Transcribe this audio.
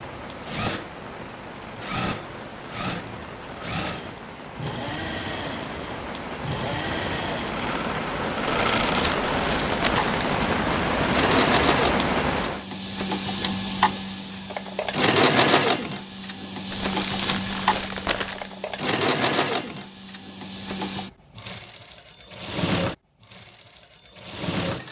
(no speech)